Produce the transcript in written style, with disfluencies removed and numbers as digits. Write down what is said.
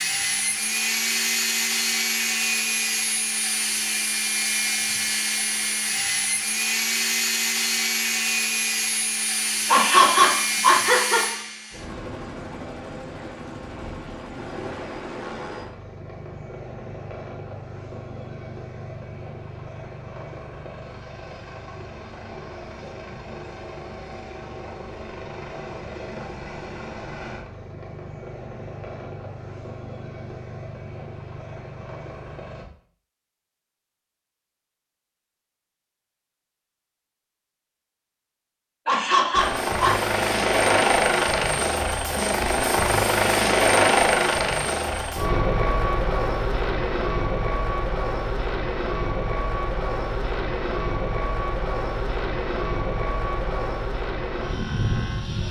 (no speech)